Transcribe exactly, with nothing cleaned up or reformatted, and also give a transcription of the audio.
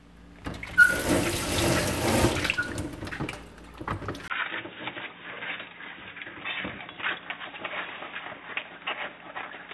(no speech)